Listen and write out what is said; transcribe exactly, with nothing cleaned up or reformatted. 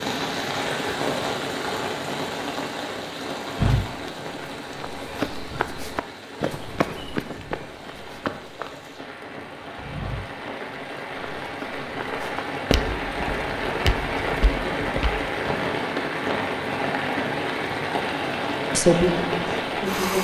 Sobie